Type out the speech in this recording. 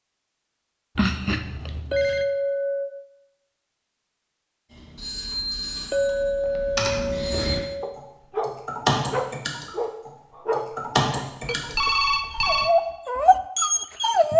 (no speech)